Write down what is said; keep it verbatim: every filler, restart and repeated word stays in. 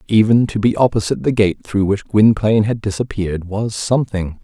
Even to be opposite the gate through which Gwynplaine had disappeared was something.